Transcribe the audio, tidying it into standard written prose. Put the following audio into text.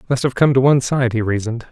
Must have come to one side, he reasoned.